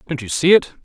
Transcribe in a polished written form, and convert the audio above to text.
Don't you see it?